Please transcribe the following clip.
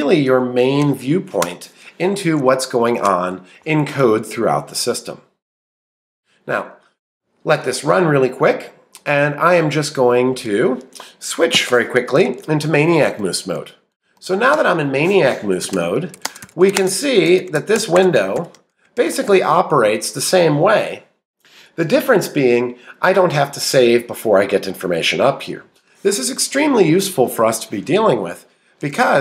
really your main viewpoint into what's going on in code throughout the system. Now, let this run really quick, and I am just going to switch very quickly into Maniac Moose mode. So now that I'm in Maniac Moose mode, we can see that this window basically operates the same way. The difference being I don't have to save before I get information up here. This is extremely useful for us to be dealing with because